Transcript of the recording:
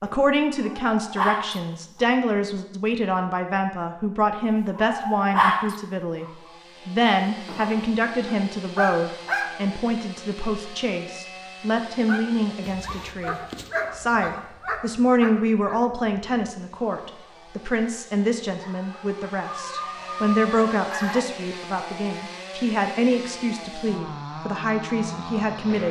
According to the Count's directions, Danglars was waited on by Vampa, who brought him the best wine and fruits of Italy. Then, having conducted him to the road, and pointed to the post-chaise, left him leaning against a tree. "Sire, this morning we were all playing tennis in the court, the prince and this gentleman with the rest, when there broke out some dispute about the game. He had any excuse to plead, for the high treason he had committed